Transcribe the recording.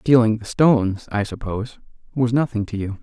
Stealing the stones, I suppose, was nothing to you.